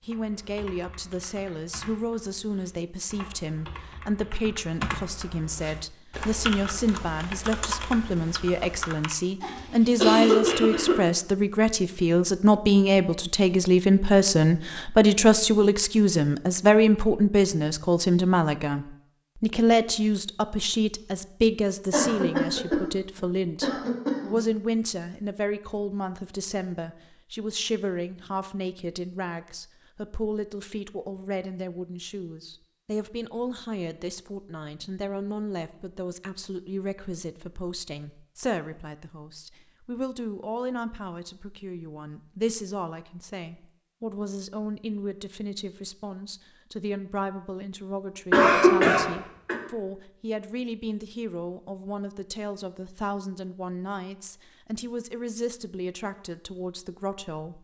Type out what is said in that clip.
He went gaily up to the sailors, who rose as soon as they perceived him, and the patron, accosting him, said, "The Signor Sindbad has left his compliments for your Excellency, and desires us to express the regret he feels at not being able to take his leave in person, but he trusts you will excuse him, as very important business calls him to Malaga." Nicolette used up a sheet as big as the ceiling, as she put it, for lint. It was in winter, in a very cold month of December. She was shivering, half naked, in rags. Her poor little feet were all red in their wooden shoes. They have been all hired this fortnight, and there are none left but those absolutely requisite for posting. "Sir," replied the host, "we will do all in our power to procure you one. This is all I can say." What was his own inward definitive response to the unbribable interrogatory of mortality? For he had really been the hero of one of the tales of the 1001 Nights, and he was irresistibly attracted towards the grotto.